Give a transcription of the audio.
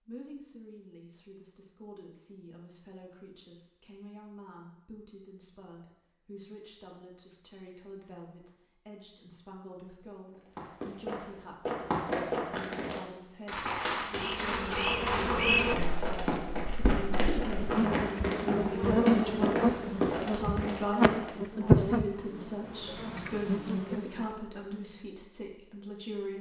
Moving serenely through this discordant sea of his fellow creatures came a young man, booted and spurred, whose rich doublet of cherry-coloured velvet, edged and spangled with gold, and jaunty hat sat straight on one side of his head, faded to earth with the language words said calm and dryly, and proceeded to the search, the carpet under his feet thick and luxurious